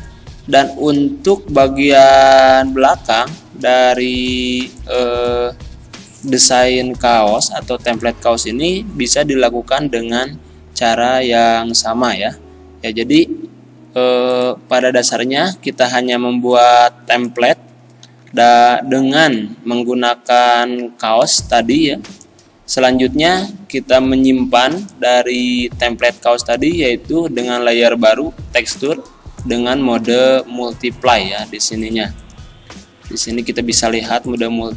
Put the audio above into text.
Dan untuk bagian belakang dari desain kaos atau template kaos ini bisa dilakukan dengan cara yang sama ya. Jadi pada dasarnya kita hanya membuat template dengan menggunakan kaos tadi ya. Selanjutnya kita menyimpan dari template kaos tadi yaitu dengan layer baru tekstur dengan mode multiply ya di sininya. Di sini kita bisa lihat mode multiply.